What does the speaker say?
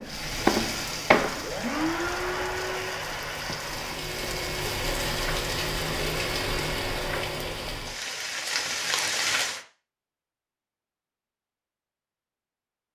(no speech)